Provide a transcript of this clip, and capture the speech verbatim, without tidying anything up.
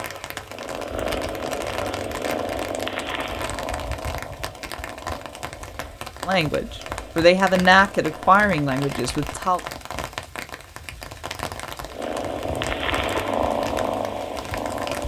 Language, for they have a knack at acquiring languages with talent.